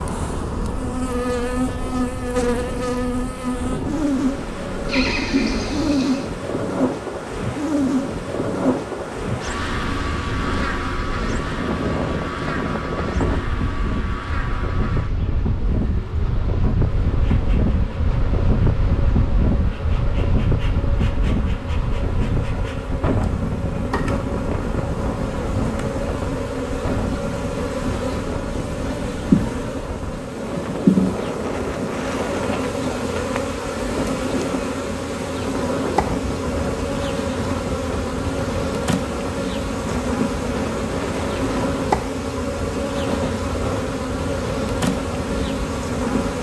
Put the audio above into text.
(no speech)